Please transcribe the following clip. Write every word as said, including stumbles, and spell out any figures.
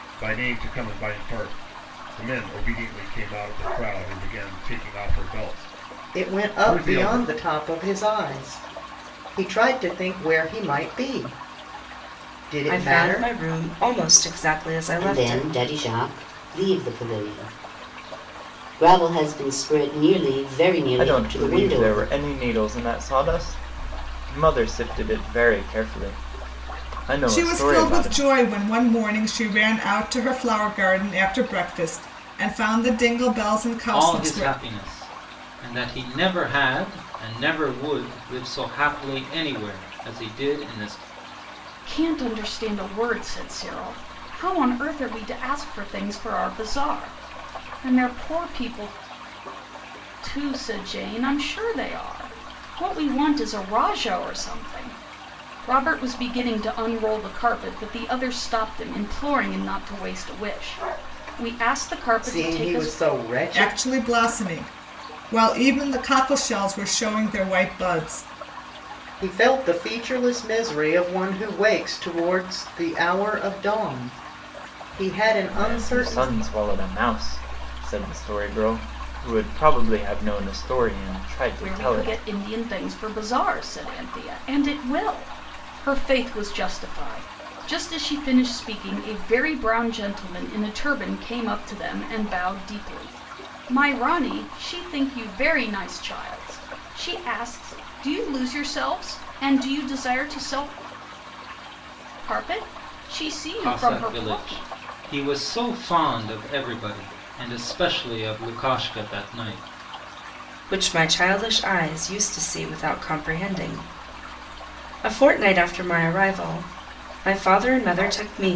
by name to come and buy in part. The men obediently came out of the crowd and began taking off their belts. It went up beyond the top of his eyes. He tried to think where he might be. Did it I matter? I found my room almost exactly as I and left it. And then Daddy Jacques leave the pavilion. Gravel has been spread nearly, very nearly, I don't to the window. believe there were any needles in that sawdust. Mother sifted it very carefully. I know she a story about it. She was filled with joy when one morning she ran out to her flower garden after breakfast and found the dingle bells and cowslips. All his happiness, and that he never had and never would live so happily anywhere as he did in this. Can't understand a word, said Cyril. How on earth are we to ask for things for our bazaar? And they're poor people too, said Jane. I'm sure they are. What we want is a Raja or something. Robert was beginning to unroll the carpet, but the others stopped him, imploring him not to waste a wish. We asked the carpet Seeing to take he us... was so wretched. Actually blossoming, while even the cockle shells were showing their white buds. He felt the featureless misery of one who wakes towards the hour of dawn. He had an uncertain... The sun swallowed a mouse, said the story girl, who would probably have known a story and tried to Where tell it. Where we could get Indian things for bazaars, said Anthea, and it will. Her faith was justified. Just as she finished speaking, a very brown gentleman in a turban came up to them and bowed deeply. My Rani, she think you very nice child. She asks, do you lose yourselves, and do you desire to sell carpet? She see you from her village. He was so fond of everybody, and especially of Lukashka that night. Which my childish eyes used to see without comprehending. A fortnight after my arrival, my father and mother took me